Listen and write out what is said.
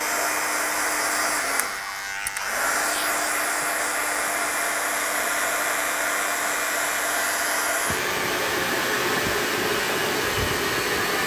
(no speech)